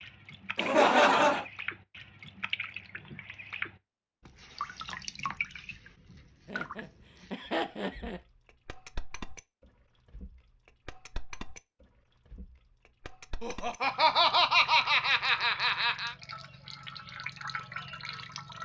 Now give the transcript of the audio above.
(no speech)